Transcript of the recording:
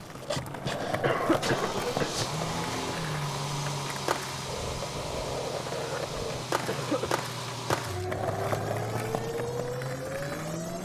(no speech)